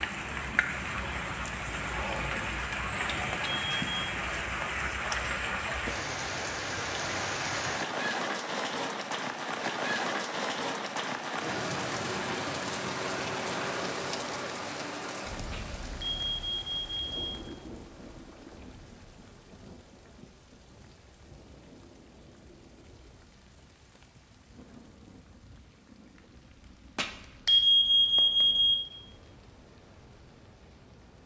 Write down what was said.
(no speech)